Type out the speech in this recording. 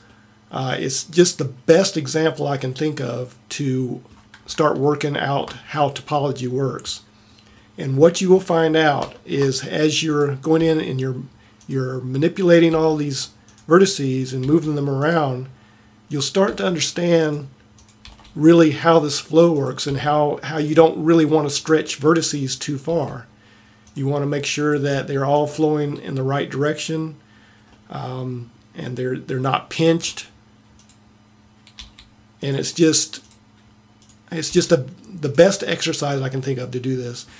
It's just the best example I can think of to start working out how topology works. And what you will find out is, as you're going in and you're manipulating all these vertices and moving them around, you'll start to understand really how this flow works and how you don't really want to stretch vertices too far. You want to make sure that they're all flowing in the right direction, and they're not pinched. And it's just the best exercise I can think of to do this.